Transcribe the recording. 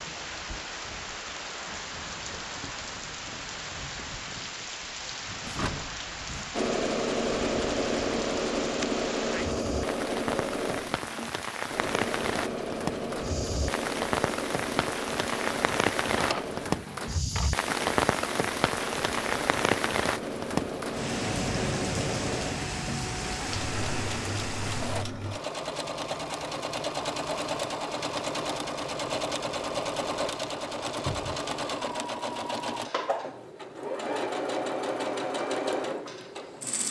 (no speech)